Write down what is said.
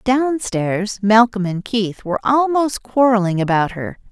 Downstairs, Malcolm and Keith were almost quarreling about her.